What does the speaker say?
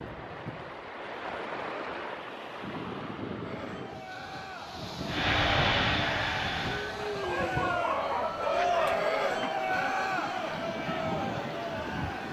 (no speech)